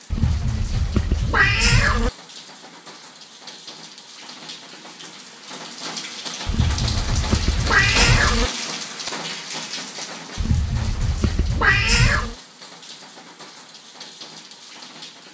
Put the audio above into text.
(no speech)